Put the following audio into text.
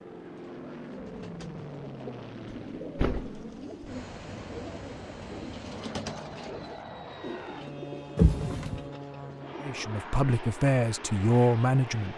Of public affairs to your management.